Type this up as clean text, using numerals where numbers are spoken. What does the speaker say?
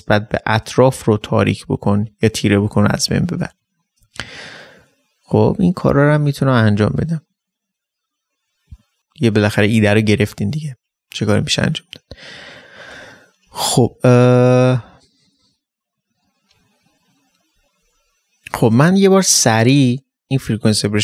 نسبت به اطراف رو تاریک بکن یا تیره بکن از بین ببر. خب این کارا رو هم میتونم انجام بدم. یه بالاخره ایده رو گرفتین دیگه، چه کاری میشه انجام داد. خب من یه بار سریع این فرکانسی